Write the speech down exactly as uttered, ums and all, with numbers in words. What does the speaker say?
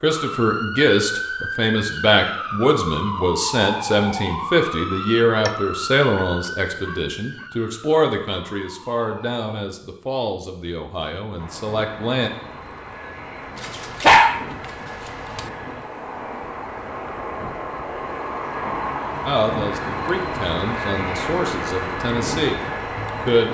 Christopher Gist, a famous backwoodsman, was sent seventeen fifty, the year after Céloron's expedition, to explore the country as far down as the falls of the Ohio and select land. Out as the creek towns on the sources of the Tennessee could